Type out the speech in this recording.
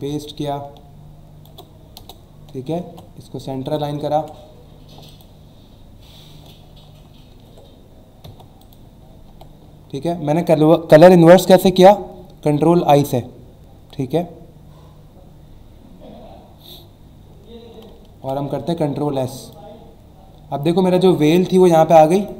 Paste किया, ठीक है, इसको सेंटर अलाइन करा, ठीक है। मैंने कलर इन्वर्स कैसे किया, कंट्रोल आई से, ठीक है, और हम करते हैं कंट्रोल एस। अब देखो मेरा जो वेल थी वो यहाँ पे आ गई,